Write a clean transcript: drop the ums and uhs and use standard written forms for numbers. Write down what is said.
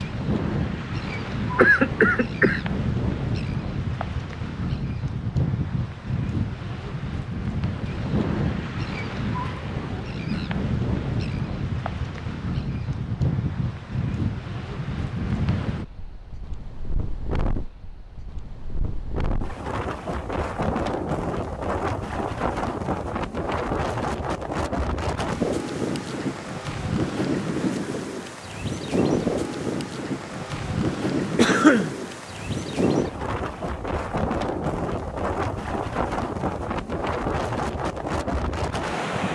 (no speech)